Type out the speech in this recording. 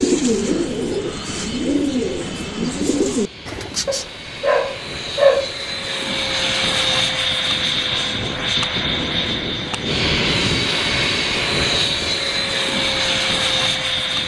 (no speech)